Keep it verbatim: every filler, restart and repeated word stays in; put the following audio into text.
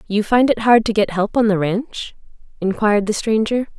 You find it hard to get help on the ranch? Inquired the stranger.